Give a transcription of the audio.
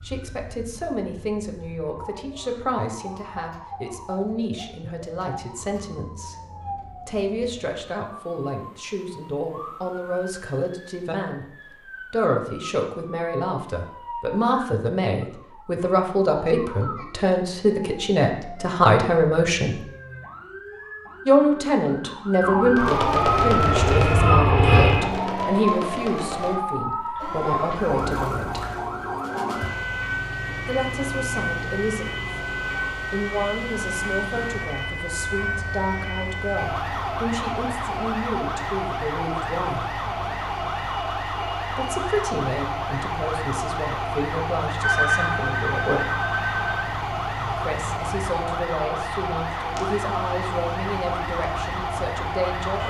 She expected so many things of New York that each surprise seemed to have its own niche in her delighted sentiments. Tavia stretched out full-length, shoes and all, on the rose-coloured divan. Dorothy shook with merry laughter, but Martha, the maid, with the ruffled-up apron, turned to the kitchenette to hide her emotion. Your lieutenant never whimpered or cringed with his marble foot, and he refused morphine when I operated on it. The letters were signed Elizabeth. In one was a small photograph of a sweet, dark-eyed girl, whom she instantly knew to be the bereaved wife. That's a pretty name, interposed Mrs. White, feeling obliged to say something of her book. Chris, as he sauntered away, soon after, with his eyes roaming in every direction in search of danger